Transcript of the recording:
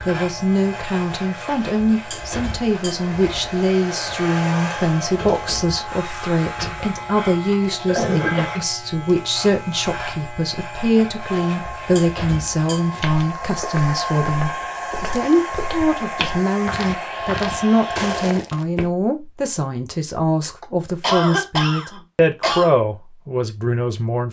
There was no counter in front, only some tables on which lay strewn fancy boxes of thread and other useless knickknacks to which certain shopkeepers appear to cling, though they can seldom find customers for them. Is there any part of this mountain that does not contain iron ore? The scientist asked of the fallen spirit. Dead crow, was Bruno's mournful